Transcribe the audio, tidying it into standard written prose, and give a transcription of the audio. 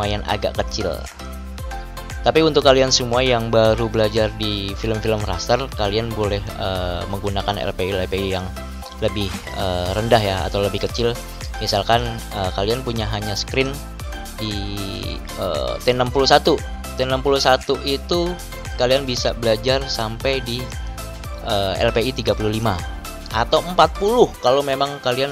lumayan agak kecil. Tapi untuk kalian semua yang baru belajar di film-film raster, kalian boleh menggunakan LPI yang lebih rendah ya, atau lebih kecil. Misalkan kalian punya hanya screen di T61 itu kalian bisa belajar sampai di LPI 35 atau 40 kalau memang kalian